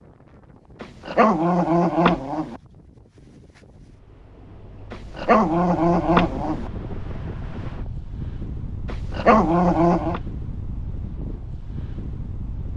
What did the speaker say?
(no speech)